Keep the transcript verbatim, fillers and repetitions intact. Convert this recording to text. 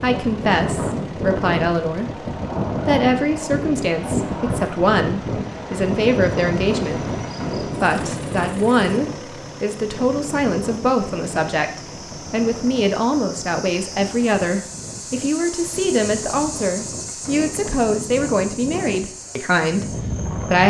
"I confess," replied Elinor, "that every circumstance, except one, is in favor of their engagement, but that one is the total silence of both on the subject, and with me it almost outweighs every other. If you were to see them at the altar, you would suppose they were going to be married. Kind, but I